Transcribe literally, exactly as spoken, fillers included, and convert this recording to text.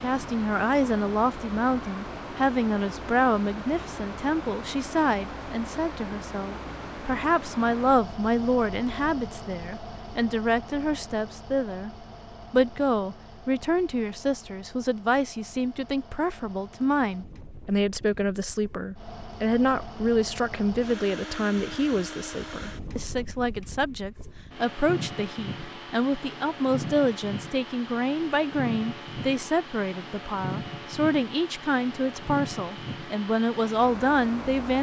Casting her eyes on a lofty mountain, having on its brow a magnificent temple, she sighed, and said to herself, "Perhaps my love, my lord, inhabits there," and directed her steps thither. But go, return to your sisters, whose advice you seem to think preferable to mine." And they had spoken of the sleeper. It had not really struck him vividly at the time that he was the sleeper. His six-legged subjects approached the heap, and with the utmost diligence, taking grain by grain, they separated the pile, sorting each kind to its parcel, and when it was all done they vanished.